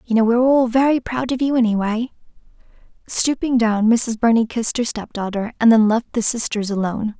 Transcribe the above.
We're all very proud of you anyway." Stooping down, Mrs. Burney kissed her stepdaughter and then left the sisters alone.